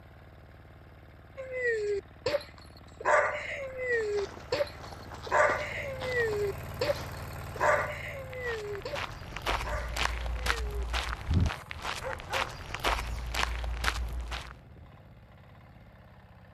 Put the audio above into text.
(no speech)